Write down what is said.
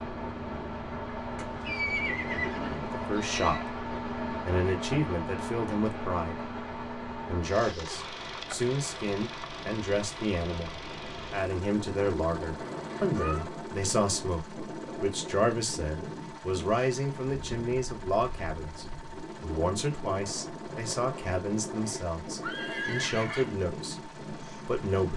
The first shot, and an achievement that filled him with pride. And Jarvis soon skinned and dressed the animal, adding him to their larder. And then they saw smoke, which Jarvis said was rising from the chimneys of log cabins. And once or twice they saw cabins themselves in sheltered nooks, but no